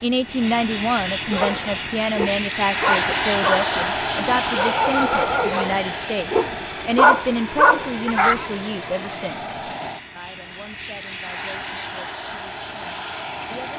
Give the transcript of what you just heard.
In 1891, a convention of piano manufacturers at Philadelphia adopted this same pitch for the United States, and it has been in practically universal use ever since.